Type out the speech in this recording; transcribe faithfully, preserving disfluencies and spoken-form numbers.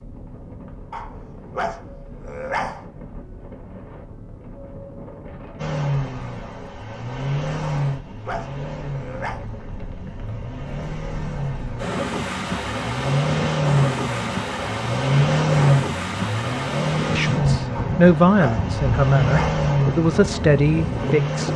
No violence in her manner, but there was a steady, fixed